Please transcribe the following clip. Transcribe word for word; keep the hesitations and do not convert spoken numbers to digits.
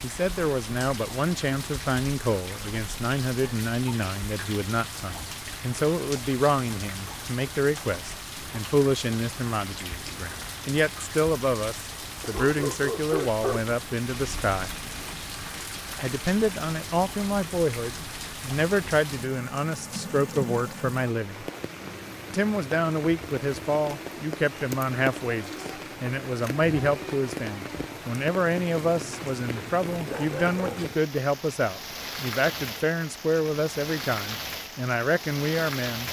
He said there was now but one chance of finding coal against nine hundred ninety-nine that he would not find, and so it would be wrong in him to make the request, and foolish in Mister Montague's grant. And yet, still above us, the brooding circular wall went up into the sky. I depended on it all through my boyhood, and never tried to do an honest stroke of work for my living. Tim was down a week with his fall. You kept him on half wages, and it was a mighty help to his family. Whenever any of us was in trouble, you've done what you could to help us out. You've acted fair and square with us every time, and I reckon we are men